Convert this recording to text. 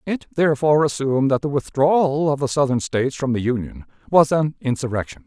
It therefore assumed that the withdrawal of the Southern states from the Union was an insurrection.